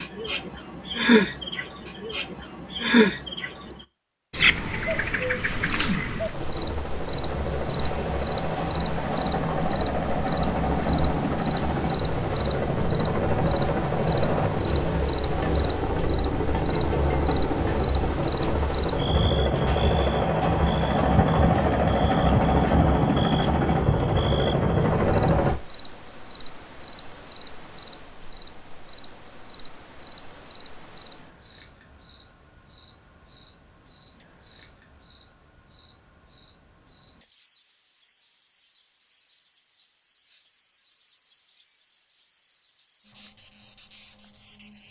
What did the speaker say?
(no speech)